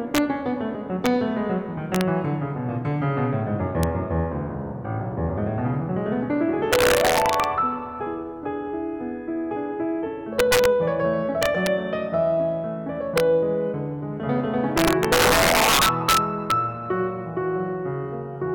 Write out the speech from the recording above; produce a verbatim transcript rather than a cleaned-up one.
(no speech)